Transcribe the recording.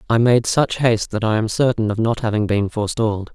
I made such haste that I am certain of not having been forestalled.